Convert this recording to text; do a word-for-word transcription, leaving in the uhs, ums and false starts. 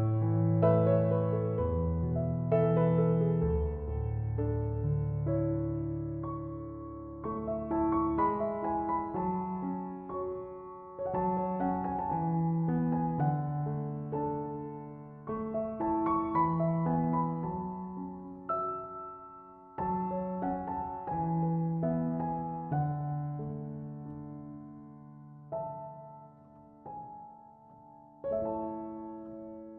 (no speech)